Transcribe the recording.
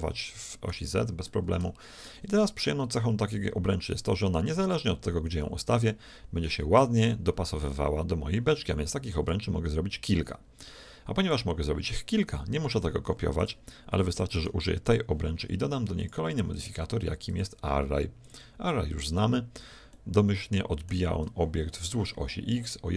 w osi Z bez problemu. I teraz przyjemną cechą takiej obręczy jest to, że ona niezależnie od tego, gdzie ją ustawię, będzie się ładnie dopasowywała do mojej beczki, a więc takich obręczy mogę zrobić kilka. A ponieważ mogę zrobić ich kilka, nie muszę tego kopiować, ale wystarczy, że użyję tej obręczy i dodam do niej kolejny modyfikator, jakim jest array. Array już znamy. Domyślnie odbija on obiekt wzdłuż osi X o